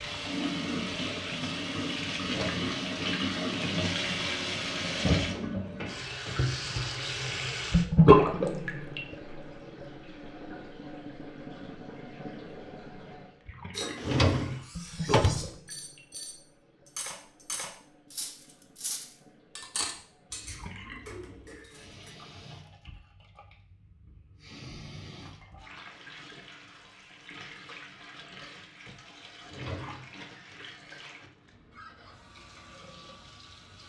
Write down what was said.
(no speech)